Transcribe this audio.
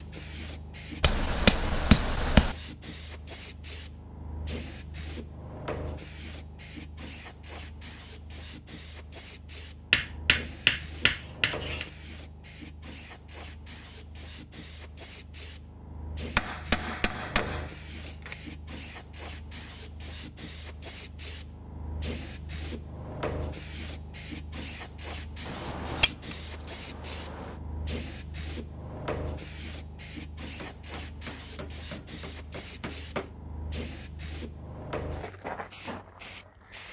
(no speech)